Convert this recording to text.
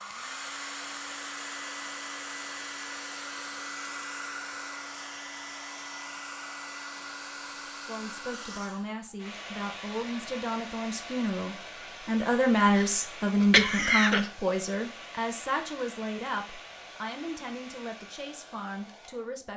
One spoke to Bartle Massey about old Mr. Donnithorne's funeral and other matters of an indifferent kind. Poyser, as Satchel is laid up, I am intending to let the Chase farm to a respectable